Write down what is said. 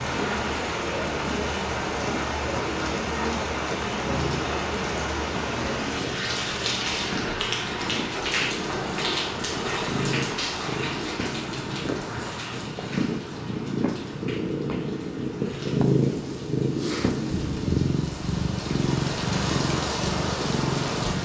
(no speech)